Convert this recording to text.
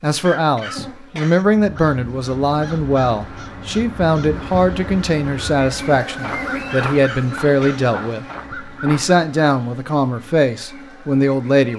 As for Alice, remembering that Bernard was alive and well, she found it hard to contain her satisfaction that he had been fairly dealt with, and he sat down with a calmer face when the old lady